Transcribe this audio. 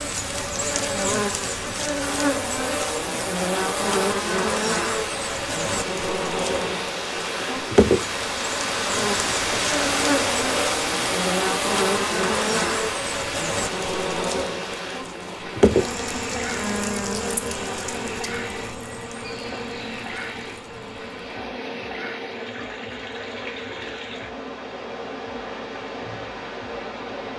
(no speech)